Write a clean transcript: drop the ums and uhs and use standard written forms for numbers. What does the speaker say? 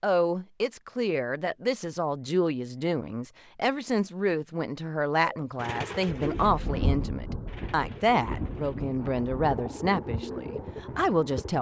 Oh, it's clear that this is all Julia's doings. Ever since Ruth went into her Latin class, they have been awfully intimate." "Like that," broke in Brenda rather snappishly. "I will just tell